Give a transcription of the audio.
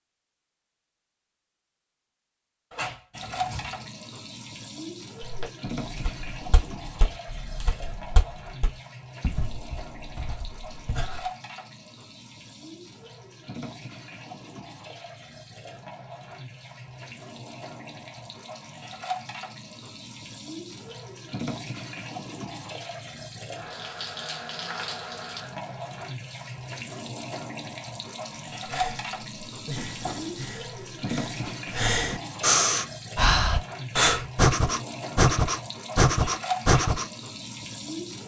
(no speech)